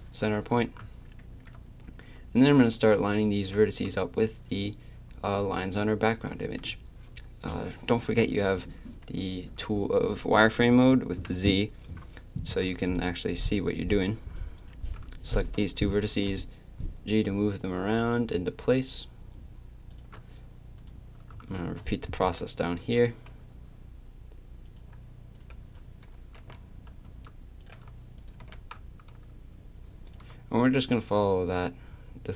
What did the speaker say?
center point. And then I'm going to start lining these vertices up with the lines on our background image. Don't forget you have the tool of wireframe mode with the Z, so you can actually see what you're doing. Select these two vertices, G to move them around into place. I'm going to repeat the process down here. And we're just going to follow that